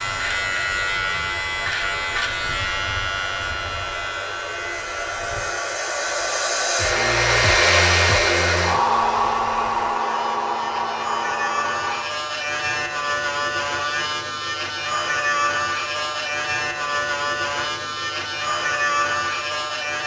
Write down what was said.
(no speech)